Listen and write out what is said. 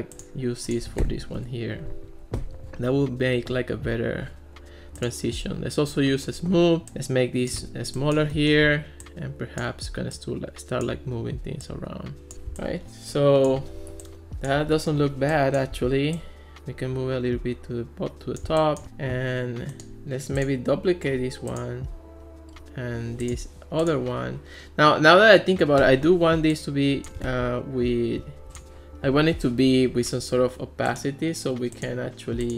use this for this one here. That will make like a better transition. Let's also use a smooth. Let's make this smaller here, and perhaps gonna start like moving things around. Right, so that doesn't look bad actually. We can move a little bit to the top, and let's maybe duplicate this one and this other one. Now that I think about it, I do want this to be I want it to be with some sort of opacity, so we can actually